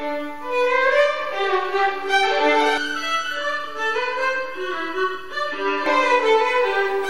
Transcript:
(no speech)